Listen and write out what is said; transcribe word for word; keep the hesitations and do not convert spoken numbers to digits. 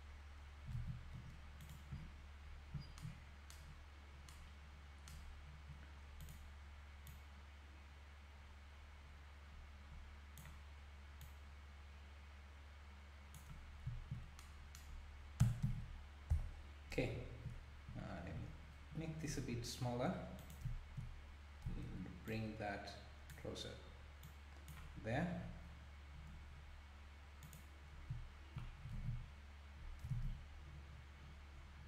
Okay, uh, make this a bit smaller, bring that closer there.